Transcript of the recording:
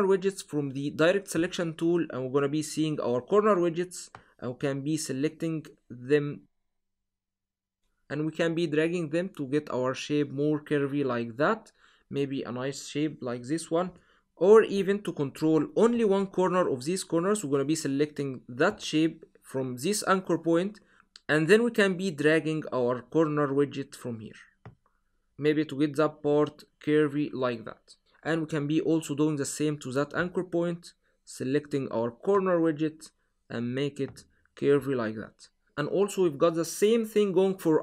widgets from the direct selection tool, and we're going to be seeing our corner widgets, and we can be selecting them, and we can be dragging them to get our shape more curvy like that, maybe a nice shape like this one. Or even to control only one corner of these corners, we're going to be selecting that shape from this anchor point, and then we can be dragging our corner widget from here, maybe to get that part curvy like that. And we can be also doing the same to that anchor point, selecting our corner widget and make it curvy like that. And also we've got the same thing going for